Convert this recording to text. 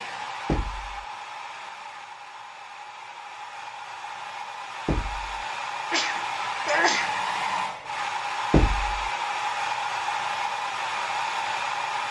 (no speech)